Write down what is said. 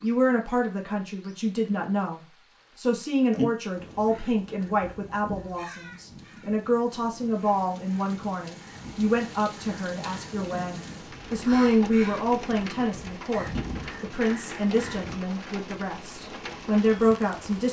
You were in a part of the country which you did not know. So seeing an orchard all pink and white with apple blossoms, and a girl tossing a ball in one corner, you went up to her to ask your way. This morning we were all playing tennis in the court, the prince and this gentleman with the rest, when there broke out some